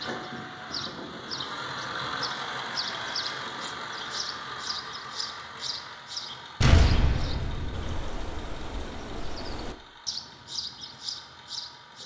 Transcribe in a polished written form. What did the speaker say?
(no speech)